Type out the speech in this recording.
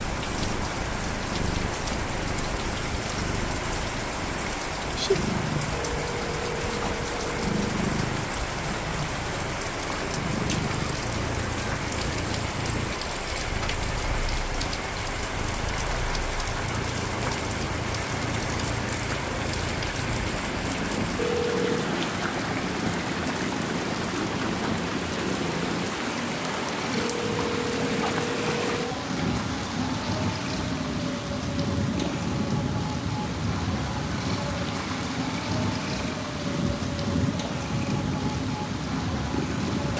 (no speech)